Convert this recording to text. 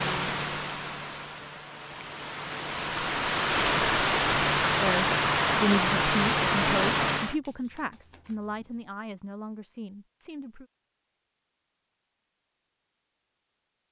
Where beneath the peace is composed, and pupil contracts, and the light in the eye is no longer seen. It seemed to prove